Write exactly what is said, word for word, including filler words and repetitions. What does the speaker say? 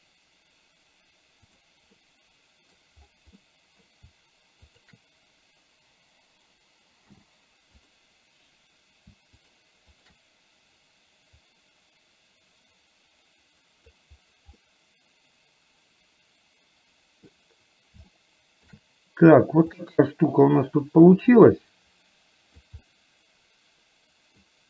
Так, вот такая штука у нас тут получилась.